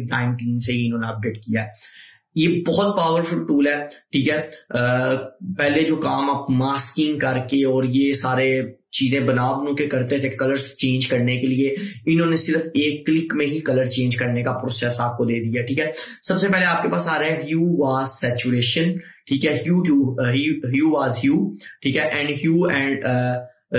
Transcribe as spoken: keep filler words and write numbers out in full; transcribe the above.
Nineteen से ही इन्होंने update किया है। ये बहुत पावरफुल टूल है, ठीक है। आ, पहले जो काम आप मास्किंग करके और ये सारे चीजें बना बनू के करते थे कलर्स चेंज करने के लिए, इन्होंने सिर्फ एक क्लिक में ही कलर चेंज करने का प्रोसेस आपको दे दिया, ठीक है। सबसे पहले आपके पास आ रहा है ह्यू वाज सैचुरेशन, ठीक है, ह्यू टू ह्यू वाज ह्यू, ठीक है, एंड ह्यू एंड